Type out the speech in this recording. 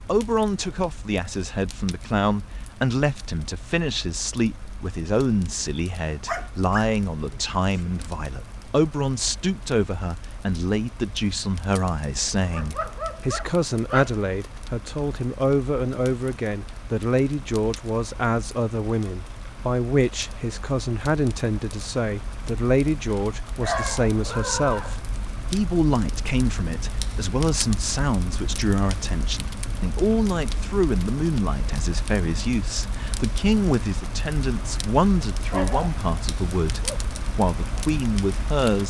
Oberon took off the ass's head from the clown and left him to finish his sleep with his own silly head lying on the thyme and violet. Oberon stooped over her and laid the juice on her eyes, saying, his cousin Adelaide had told him over and over again that Lady George was as other women, by which his cousin had intended to say that Lady George was the same as herself. Evil light came from it, as well as some sounds which drew our attention. And all night through in the moonlight, as is fairies' use, the king with his attendants wandered through one part of the wood, while the queen with hers